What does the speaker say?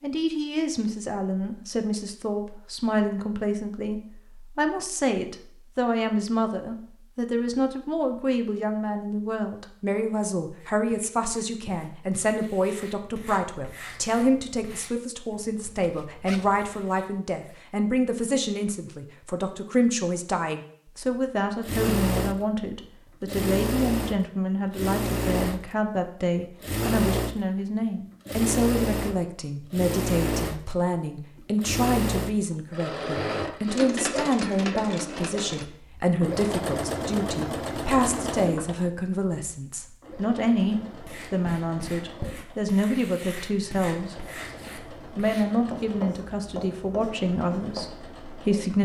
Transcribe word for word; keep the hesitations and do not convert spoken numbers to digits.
"Indeed he is, Missus Allen," said Missus Thorpe, smiling complacently. "I must say it, though I am his mother, that there is not a more agreeable young man in the world." "Mary Wessel, hurry as fast as you can, and send a boy for Doctor Brightwell. Tell him to take the swiftest horse in the stable, and ride for life and death, and bring the physician instantly, for Doctor Grimshaw is dying." So with that I told him what I wanted, that the lady and the gentleman had alighted there in the cab that day, and I wished to know his name. And so in recollecting, meditating, planning, and trying to reason correctly, and to understand her embarrassed position, and her difficult duty, passed the days of her convalescence. "Not any," the man answered. "There's nobody but their two selves. Men are not given into custody for watching others." He